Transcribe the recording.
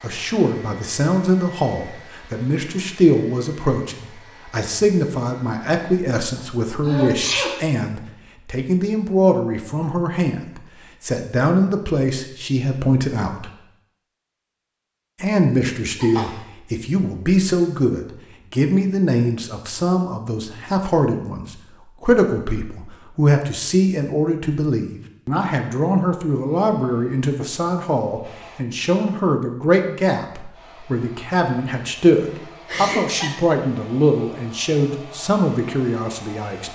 Assured by the sounds in the hall that Mr. Steele was approaching, I signified my acquiescence with her wishes, and, taking the embroidery from her hand, sat down in the place she had pointed out. "And, Mr. Steele, if you will be so good, give me the names of some of those half-hearted ones, critical people who have to see in order to believe." And I had drawn her through the library into the side hall and shown her the great gap where the cabinet had stood. I thought she brightened a little and showed some of the curiosity I expected.